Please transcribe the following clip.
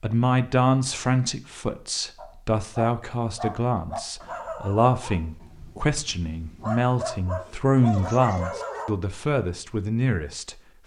At my dance-frantic foot dost thou cast a glance, a laughing, questioning, melting, thrown glance, or the furthest with the nearest,